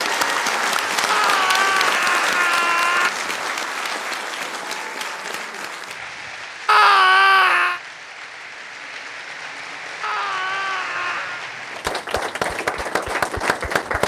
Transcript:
(no speech)